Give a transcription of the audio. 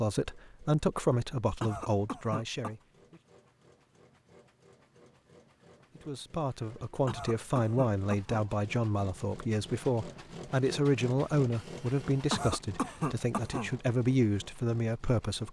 closet and took from it a bottle of old dry sherry. It was part of a quantity of fine wine laid down by John Mallathorpe years before, and its original owner would have been disgusted to think that it should ever be used for the mere purpose of